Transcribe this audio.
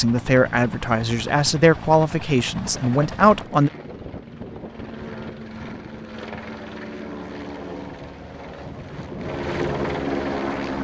the fair advertisers as to their qualifications and went out on